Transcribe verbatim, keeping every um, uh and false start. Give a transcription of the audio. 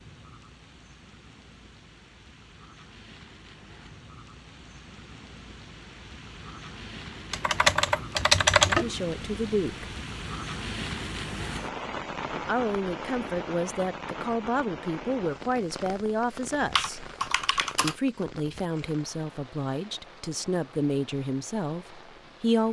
Show it to the Duke. Our only comfort was that the Call Bottle people were quite as badly off as us. He frequently found himself obliged to snub the Major himself. He always